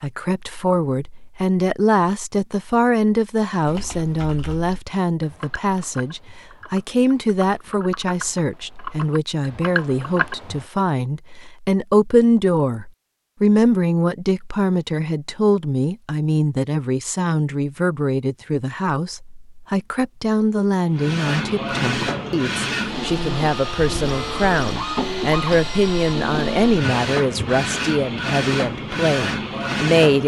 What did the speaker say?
I crept forward, and at last, at the far end of the house and on the left hand of the passage, I came to that for which I searched, and which I barely hoped to find, an open door. Remembering what Dick Parmiter had told me, I mean that every sound reverberated through the house, I crept down the landing on tiptoe. She can have a personal crown, and her opinion on any matter is rusty and heavy and plain, made